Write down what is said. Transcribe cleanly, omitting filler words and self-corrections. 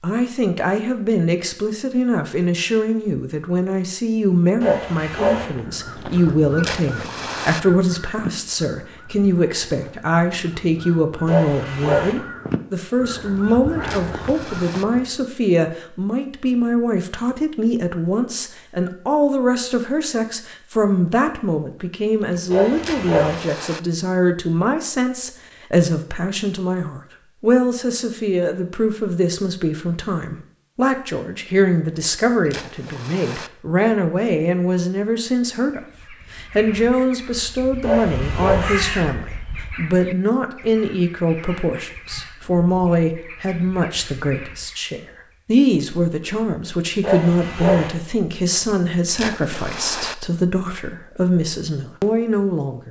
I think I have been explicit enough in assuring you that when I see you merit my confidence, you will obtain it. After what has passed, sir, can you expect I should take you upon your word? The first moment of hope that my Sophia might be my wife taught it me at once, and all the rest of her sex from that moment became as little the objects of desire to my sense as of passion to my heart. Well, says Sophia, the proof of this must be from time. Black George, hearing the discovery that had been made, ran away and was never since heard of. And Jones bestowed the money on his family, but not in equal proportions, for Molly had much the greatest share. These were the charms which he could not bear to think his son had sacrificed to the daughter of Mrs. Miller. Boy no longer.